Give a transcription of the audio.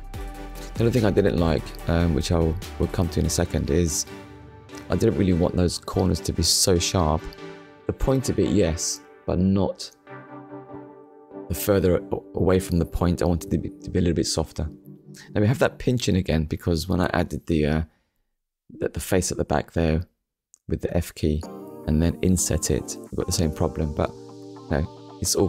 The other thing I didn't like, which we'll come to in a second, is I didn't really want those corners to be so sharp. The point of it, yes, but not the further away from the point. I wanted it to be a little bit softer. Now we have that pinching again, because when I added the face at the back there with the F key and then inset it, we've got the same problem, but no, it's all